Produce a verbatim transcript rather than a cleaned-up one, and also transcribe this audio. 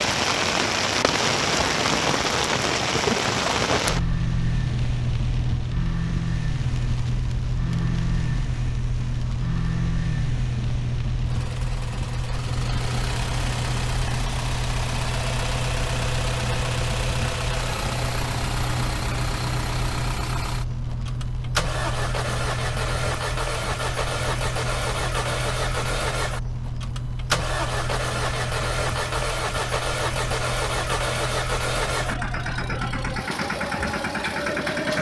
(no speech)